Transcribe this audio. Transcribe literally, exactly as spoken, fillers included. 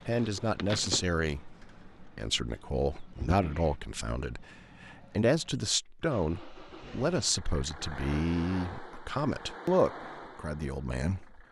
"And is not necessary," answered Nicole, not at all confounded. "And as to the stone, let us suppose it to be a comet." "Look," cried the old man,